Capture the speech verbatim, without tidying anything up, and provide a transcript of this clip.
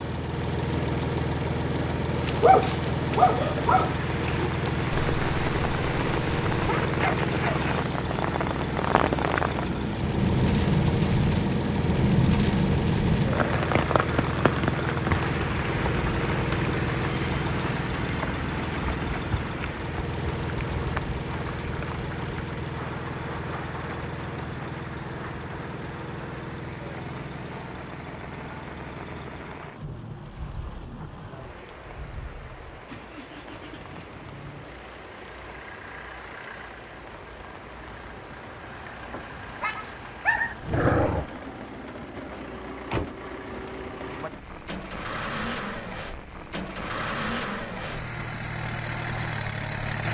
(no speech)